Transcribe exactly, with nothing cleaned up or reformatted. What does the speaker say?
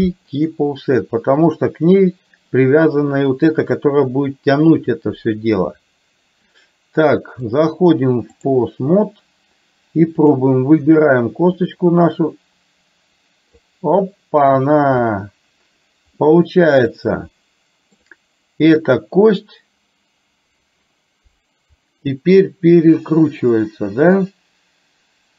Keep-Offset, потому что к ней привязана и вот эта, которая будет тянуть это все дело. Так, заходим в Force Mode и пробуем, выбираем косточку нашу. Опа-на! Получается, эта кость теперь перекручивается, да?